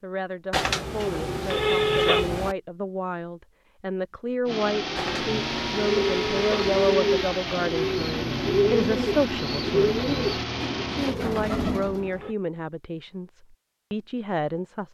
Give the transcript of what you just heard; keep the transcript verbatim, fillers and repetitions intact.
the rather dusty foliage that topped the running white of the wild, and the clear white, pink, rose, and pale yellow of the double garden pines. It is a sociable sort of plant. It seems to like to grow near human habitations. Beachy Head in Sussex.